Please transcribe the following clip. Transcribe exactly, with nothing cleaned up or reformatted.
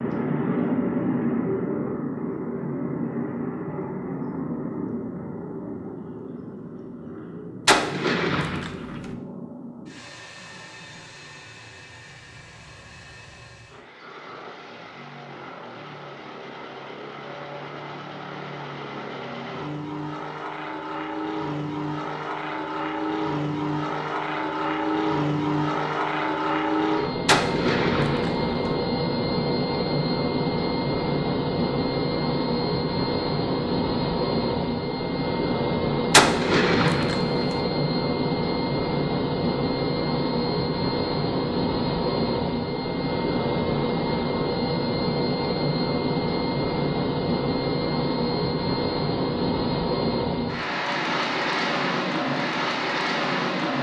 (no speech)